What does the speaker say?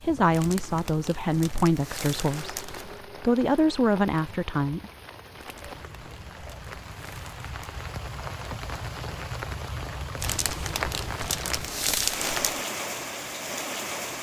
His eye only saw those of Henry Poindexter's horse, though the others were of an after time.